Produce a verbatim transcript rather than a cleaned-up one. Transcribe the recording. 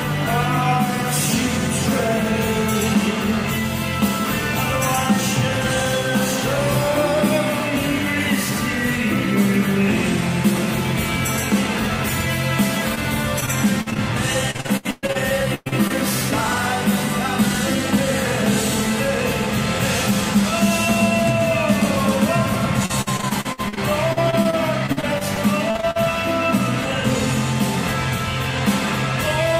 (no speech)